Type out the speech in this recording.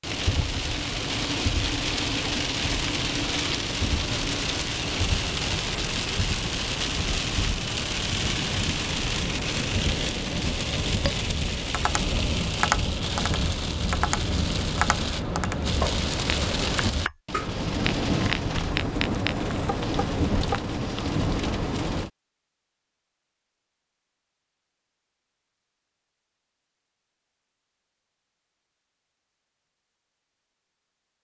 (no speech)